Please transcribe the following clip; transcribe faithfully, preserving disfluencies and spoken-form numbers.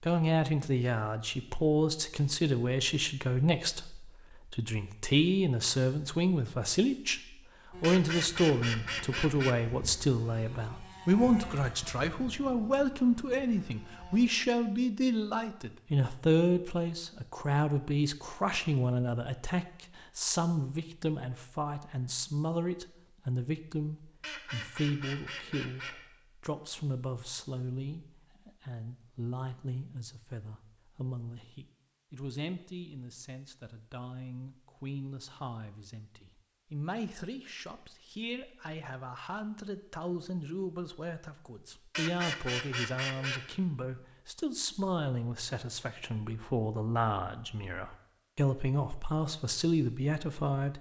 Going out into the yard, she paused to consider where she should go next, to drink tea in the servants' wing with Vassilitch, or into the storeroom to put away what still lay about. "We won't grudge trifles. You are welcome to anything. We shall be delighted." In a third place, a crowd of bees crushing one another attack some victim and fight and smother it, and the victim, enfeebled or killed, drops from above slowly and lightly as a feather among the heap. It was empty in the sense that a dying, queenless hive is empty. "In my three shops here I have a hundred thousand roubles worth of goods." The yard porter, his arms akimbo, still smiling with satisfaction before the large mirror. Galloping off past Vasily the Beatified,